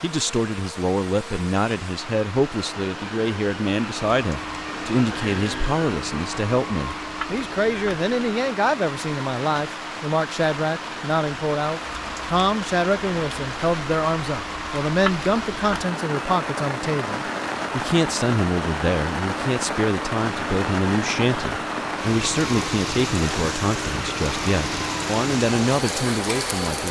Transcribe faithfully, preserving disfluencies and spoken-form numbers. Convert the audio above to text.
He distorted his lower lip and nodded his head hopelessly at the gray-haired man beside him, to indicate his powerlessness to help me. He's crazier than any Yank I've ever seen in my life, remarked Shadrach, nodding toward Alf. Tom, Shadrach, and Wilson held their arms up, while the men dumped the contents of their pockets on the table. We can't send him over there, and we can't spare the time to build him a new shanty, and we certainly can't take him into our confidence just yet. One and then another turned away from my